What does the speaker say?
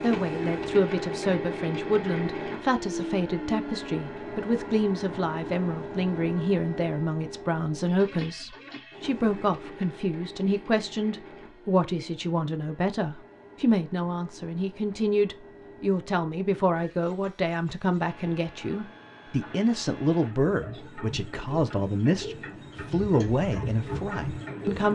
Their way led through a bit of sober French woodland, flat as a faded tapestry, but with gleams of live emerald lingering here and there among its browns and ochres. She broke off, confused, and he questioned, "What is it you want to know better?" She made no answer, and he continued, "You'll tell me before I go what day I'm to come back and get you?" The innocent little bird, which had caused all the mischief, flew away in a fright.